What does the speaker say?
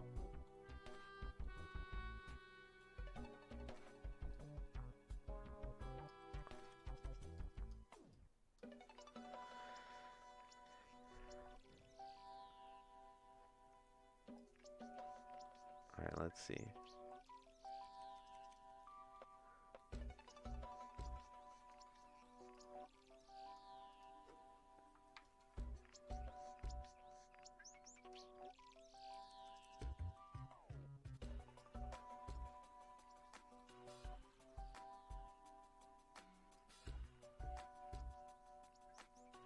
Alright, let's see.